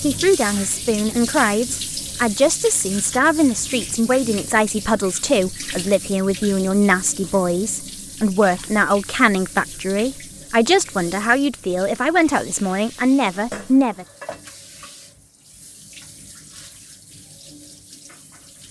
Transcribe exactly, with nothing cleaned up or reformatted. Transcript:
He threw down his spoon and cried, "I'd just as soon starve in the streets and wade in its icy puddles too, as live here with you and your nasty boys, and work in that old canning factory. I just wonder how you'd feel if I went out this morning and never, never..."